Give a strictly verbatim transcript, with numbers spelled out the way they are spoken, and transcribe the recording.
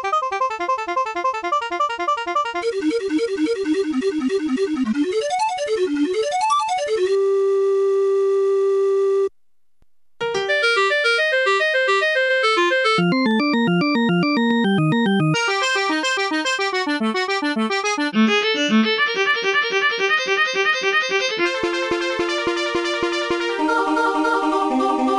(no speech)